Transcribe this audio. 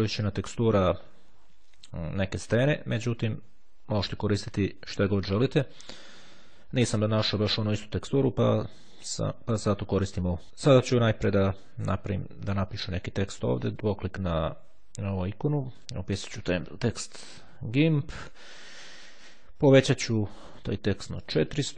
Povišena tekstura neke stene, međutim možete koristiti što god želite. Nisam našao baš onu istu teksturu, pa zato koristim ovo. Sada ću najprije da napišu neki tekst ovdje, dvoklik na ovu ikonu, opisat ću tekst GIMP, povećat ću taj tekst na 400,